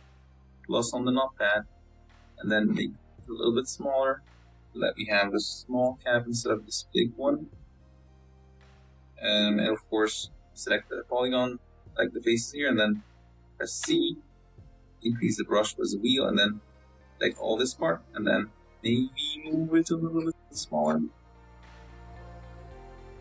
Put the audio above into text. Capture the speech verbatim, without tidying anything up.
plus on the notepad, and then make it a little bit smaller so that we have this small cap instead of this big one. And of course, select the polygon like the faces here, and then press C, increase the brush with the wheel, and then select all this part, and then maybe move it a little bit smaller.